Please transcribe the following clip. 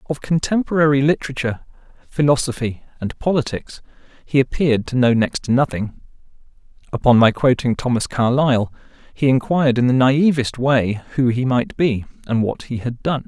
Of contemporary literature, philosophy, and politics, he appeared to know next to nothing. Upon my quoting Thomas Carlyle, he inquired in the naivest way who he might be and what he had done.